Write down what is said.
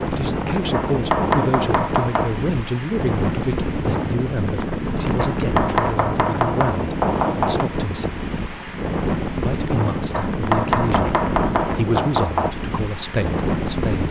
It is the case, of course, with those who have to make their rent and living out of it." Then he remembered that he was again treading on forbidden ground, and stopped himself. Right he must after the occasion. He was resolved to call a spade